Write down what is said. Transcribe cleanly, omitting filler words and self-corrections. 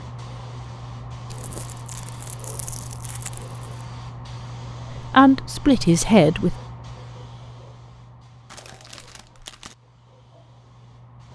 and split his head with